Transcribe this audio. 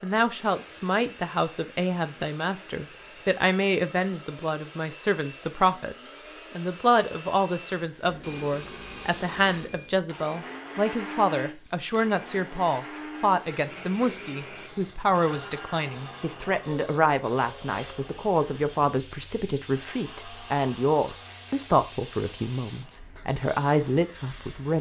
And thou shalt smite the house of Ahab thy master, that I may avenge the blood of my servants the prophets, and the blood of all the servants of the Lord, at the hand of Jezebel." Like his father, Ashur-natsir-pal fought against the Muski, whose power was declining. "His threatened arrival last night was the cause of your father's precipitate retreat, and yours." She was thoughtful for a few moments, and her eyes lit up with